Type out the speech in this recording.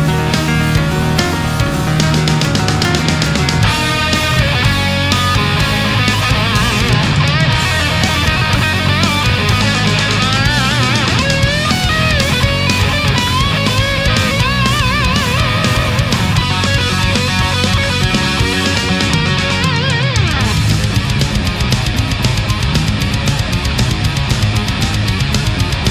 (no speech)